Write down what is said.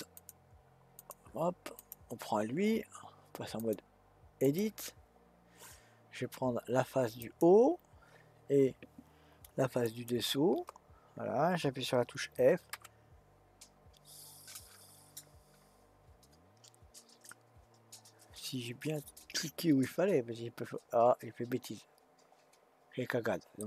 Hop, on prend lui, on passe en mode edit. Je vais prendre la face du haut et la face du dessous. Voilà, j'appuie sur la touche F. Si j'ai bien cliqué où il fallait, parce qu'il peut... Ah, il fait bêtise. J'ai cagade.